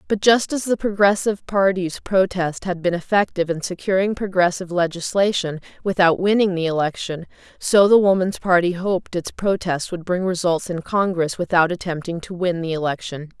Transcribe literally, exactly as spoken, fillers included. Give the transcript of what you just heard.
But just as the Progressive Party's protest had been effective in securing progressive legislation without winning the election, so the Woman's Party hoped its protest would bring results in Congress without attempting to win the election.